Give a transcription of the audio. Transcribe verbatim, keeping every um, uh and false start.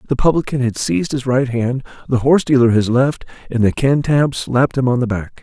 The publican had seized his right hand, the horse dealer his left, and the Cantab slapped him on the back.